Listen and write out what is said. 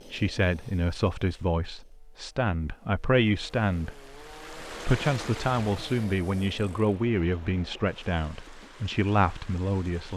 she said in her softest voice. "Stand, I pray you stand. Perchance the time will soon be when you shall grow weary of being stretched out." And she laughed melodiously.